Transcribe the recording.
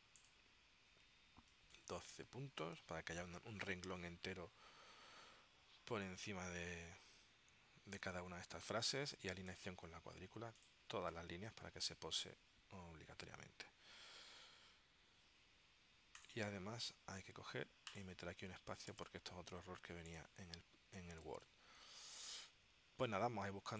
12 puntos para que haya un renglón entero por encima de cada una de estas frases, y alineación con la cuadrícula, todas las líneas para que se pose obligatoriamente. Y además hay que coger y meter aquí un espacio porque esto es otro error que venía en el Word. Pues nada, vamos a ir buscando